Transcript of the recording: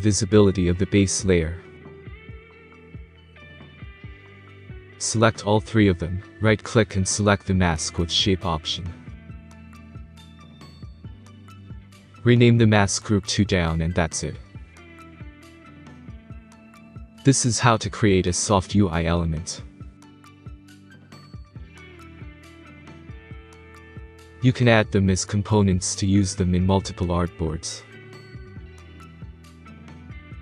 Visibility of the base layer. Select all three of them, right-click and select the mask with shape option. Rename the mask group to down and that's it. This is how to create a soft UI element. You can add them as components to use them in multiple artboards.